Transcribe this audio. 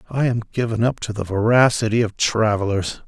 I am given up to the voracity of travelers.